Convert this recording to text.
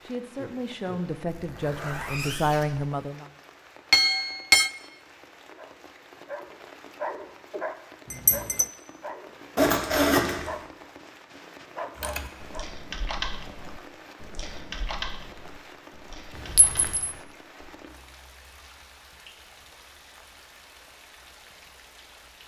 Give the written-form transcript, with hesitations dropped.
She had certainly shown defective judgment in desiring her mother not.